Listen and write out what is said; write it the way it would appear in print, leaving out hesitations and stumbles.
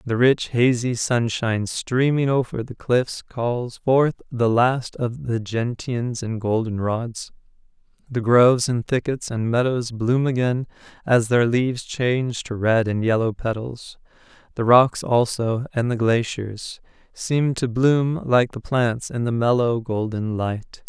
The rich, hazy sunshine streaming over the cliffs calls forth the last of the gentians and goldenrods. The groves and thickets and meadows bloom again as their leaves change to red and yellow petals. The rocks also and the glaciers seem to bloom like the plants in the mellow golden light.